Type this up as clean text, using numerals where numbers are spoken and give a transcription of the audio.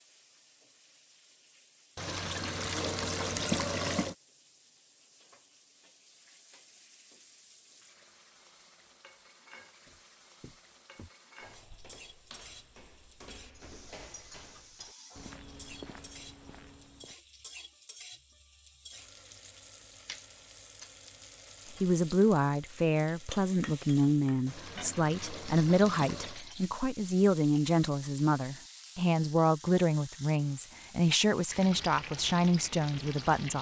He was a blue-eyed, fair, pleasant-looking young man, slight and of middle height, and quite as yielding and gentle as his mother. His hands were all glittering with rings, and his shirt was finished off with shining stones where the buttons